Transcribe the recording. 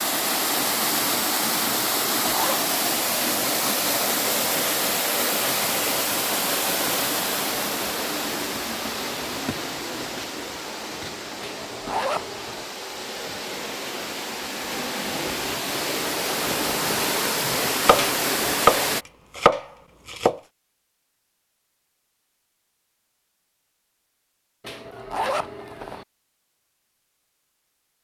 (no speech)